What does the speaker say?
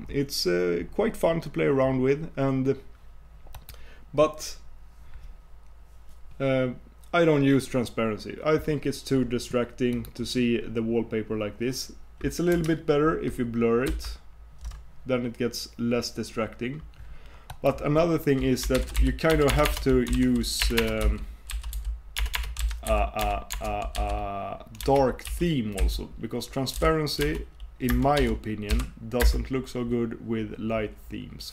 It's quite fun to play around with, and but I don't use transparency. I think it's too distracting to see the wallpaper like this. It's a little bit better if you blur it, then it gets less distracting. But another thing is that you kind of have to use a dark theme also, because transparency, in my opinion, doesn't look so good with light themes.